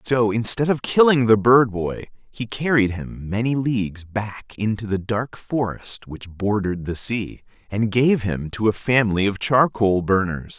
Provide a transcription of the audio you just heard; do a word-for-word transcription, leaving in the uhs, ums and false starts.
So instead of killing the bird boy, he carried him many leagues back into the dark forest which bordered the sea, and gave him to a family of charcoal burners.